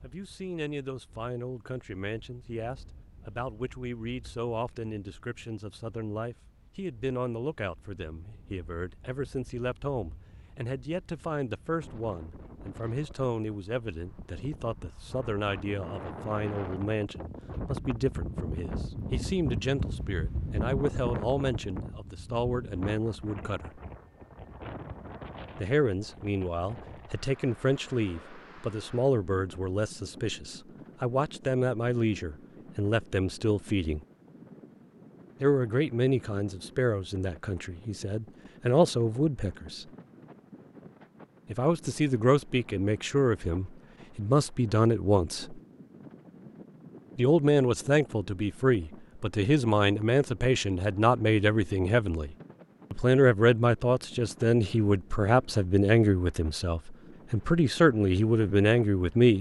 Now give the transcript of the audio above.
"Have you seen any of those fine old country mansions," he asked, "about which we read so often in descriptions of Southern life?" He had been on the lookout for them, he averred, ever since he left home, and had yet to find the first one, and from his tone it was evident that he thought the Southern idea of a fine old mansion must be different from his. He seemed a gentle spirit, and I withheld all mention of the stalwart and manless woodcutter. The herons, meanwhile, had taken French leave, but the smaller birds were less suspicious. I watched them at my leisure, and left them still feeding. There were a great many kinds of sparrows in that country, he said, and also of woodpeckers. If I was to see the grosbeak and make sure of him, it must be done at once. The old man was thankful to be free, but to his mind emancipation had not made everything heavenly. The planter have read my thoughts just then, he would perhaps have been angry with himself, and pretty certainly he would have been angry with me